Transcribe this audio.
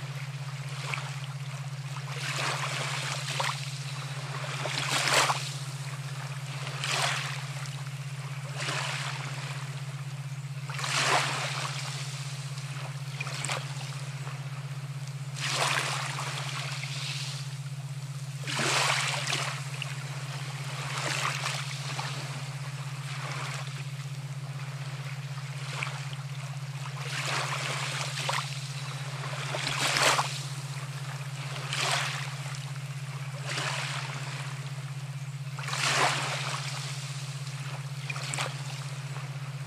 (no speech)